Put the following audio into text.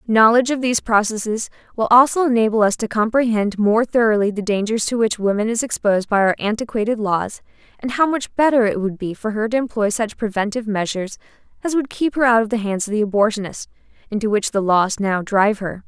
Knowledge of these processes will also enable us to comprehend more thoroughly the dangers to which women is exposed by our antiquated laws, and how much better it would be for her to employ such preventive measures as would keep her out of the hands of the abortionist, into which the laws now drive her.